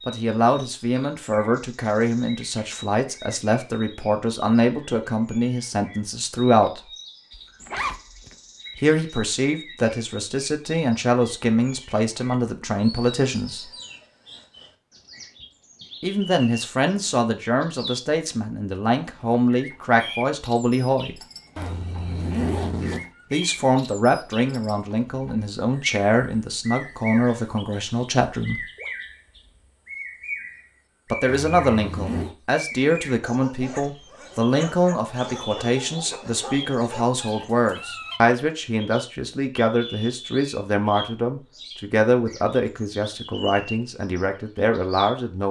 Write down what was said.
but he allowed his vehement fervor to carry him into such flights as left the reporters unable to accompany his sentences throughout. Here he perceived that his rusticity and shallow skimmings placed him under the trained politicians. Even then his friends saw the germs of the statesman in the lank, homely, crack-voiced Hobbly Hoy. These formed the wrapped ring around Lincoln in his own chair in the snug corner of the congressional chatroom. But there is another Lincoln, as dear to the common people, the Lincoln of happy quotations, the speaker of household words, by which he industriously gathered the histories of their martyrdom, together with other ecclesiastical writings, and erected there a large and noble